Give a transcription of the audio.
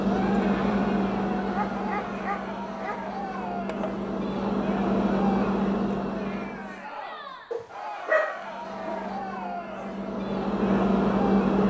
(no speech)